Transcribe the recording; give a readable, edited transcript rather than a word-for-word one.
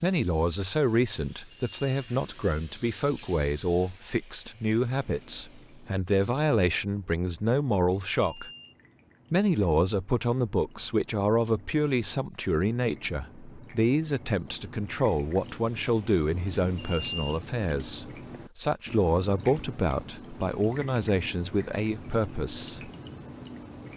Many laws are so recent that they have not grown to be folkways or fixed new habits, and their violation brings no moral shock. Many laws are put on the books which are of a purely sumptuary nature. These attempt to control what one shall do in his own personal affairs. Such laws are brought about by organizations with a purpose.